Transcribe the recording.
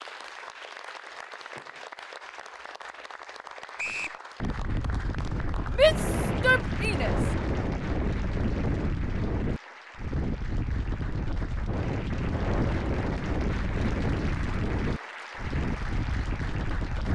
Mr. Penis!